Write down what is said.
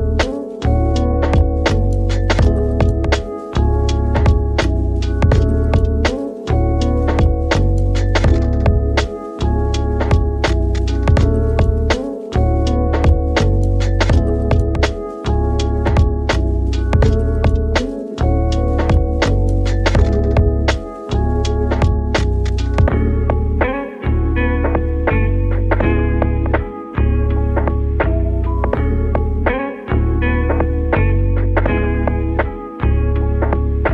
(no speech)